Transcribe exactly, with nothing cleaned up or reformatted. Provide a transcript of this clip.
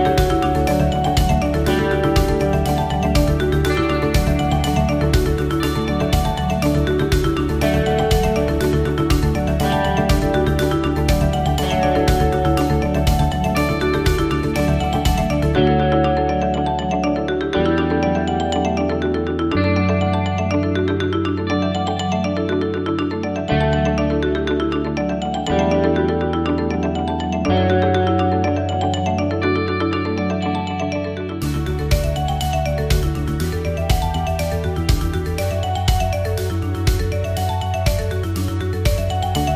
(no speech)